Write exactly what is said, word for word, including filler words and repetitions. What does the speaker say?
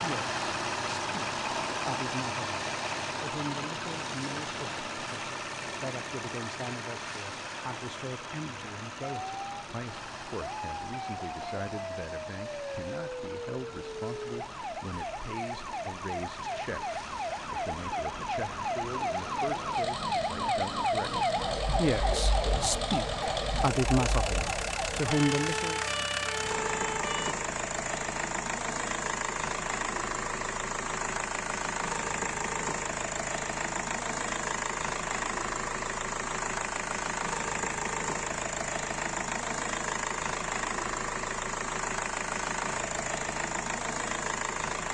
Yes. That is not a lot. But in the little military set up with against Anna of Austria had restored energy and gaiety. Pius the Fourth has recently decided that a bank cannot be held responsible when it pays a raised check. If the maker of the check failed in the first place, writes out the correct. Yes, speak, added Mazarin, to whom the little...